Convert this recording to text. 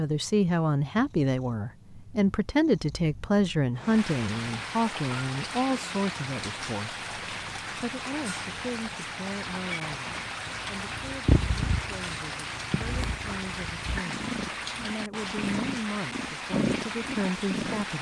others see how unhappy they were, and pretended to take pleasure in hunting and hawking and all sorts of other sport. But at last the king could bear it no longer, and declared that the strangers were the first sons of the king, and that it would be many months before he could return to his capital.